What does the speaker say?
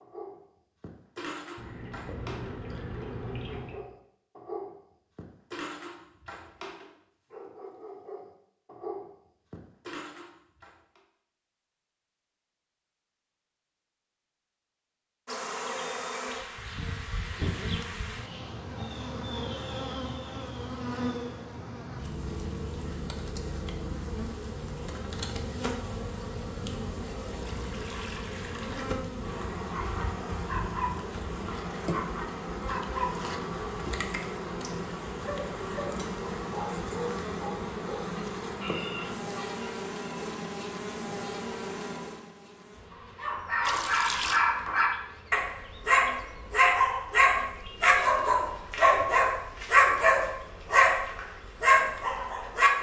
(no speech)